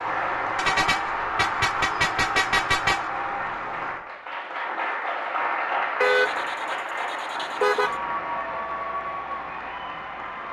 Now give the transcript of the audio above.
(no speech)